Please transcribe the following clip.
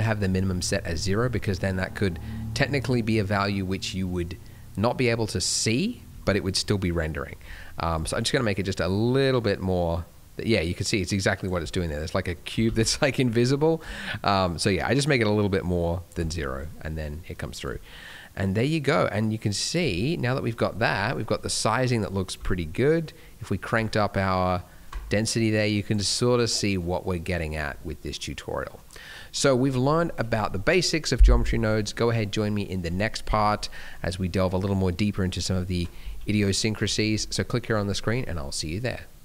have the minimum set as 0, because then that could technically be a value which you would not be able to see, but it would still be rendering. So I'm just going to make it just a little bit more. Yeah, you can see it's exactly what it's doing there. There's like a cube that's like invisible. So yeah, I just make it a little bit more than 0, and then it comes through. And there you go. And you can see now that we've got that, we've got the sizing that looks pretty good. If we cranked up our density there, you can sort of see what we're getting at with this tutorial. So we've learned about the basics of geometry nodes. Go ahead, join me in the next part as we delve a little more deeper into some of the idiosyncrasies. So click here on the screen and I'll see you there.